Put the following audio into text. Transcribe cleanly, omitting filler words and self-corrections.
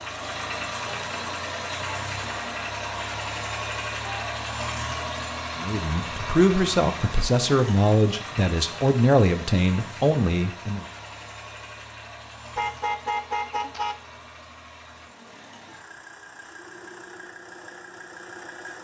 To prove herself the possessor of knowledge that is ordinarily obtained only in the...